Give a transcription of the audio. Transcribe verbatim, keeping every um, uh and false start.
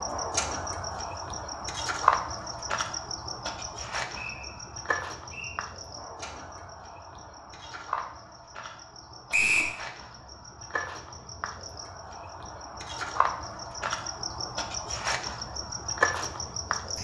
(no speech)